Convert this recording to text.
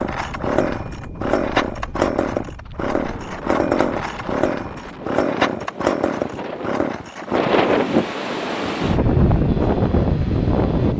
(no speech)